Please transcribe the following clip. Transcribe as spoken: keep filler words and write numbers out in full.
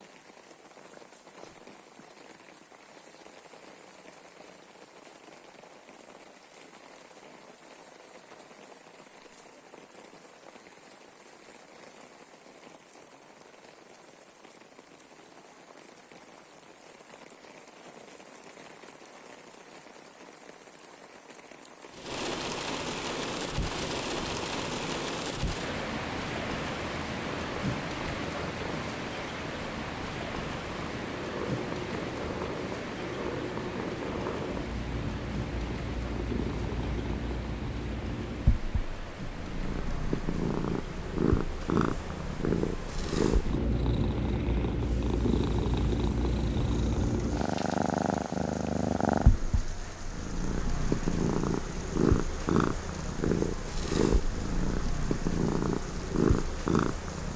(no speech)